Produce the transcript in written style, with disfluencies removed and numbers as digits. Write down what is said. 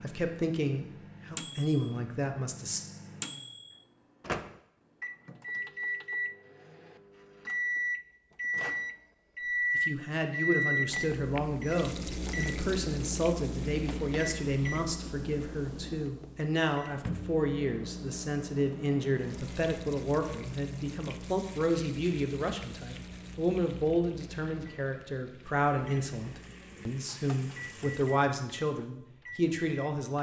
I've kept thinking how anyone like that must have... If you had, you would have understood her long ago. And the person insulted the day before yesterday must forgive her too. And now, after 4 years, the sensitive, injured, and pathetic little orphan had become a plump, rosy beauty of the Russian type. A woman of bold and determined character, proud and insolent, whom, with their wives and children, he had treated all his life